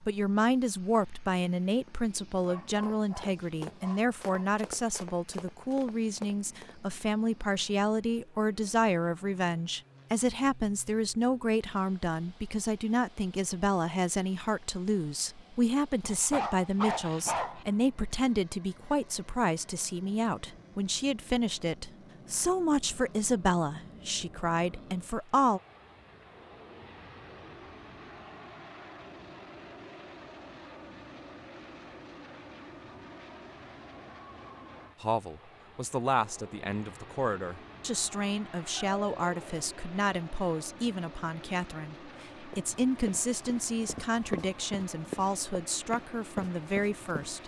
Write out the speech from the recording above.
but your mind is warped by an innate principle of general integrity and therefore not accessible to the cool reasonings of family partiality or a desire of revenge. As it happens, there is no great harm done because I do not think Isabella has any heart to lose. We happened to sit by the Mitchells, and they pretended to be quite surprised to see me out. When she had finished it, "So much for Isabella," she cried, "and for all Havel was the last at the end of the corridor. Such a strain of shallow artifice could not impose even upon Catherine. Its inconsistencies, contradictions, and falsehoods struck her from the very first.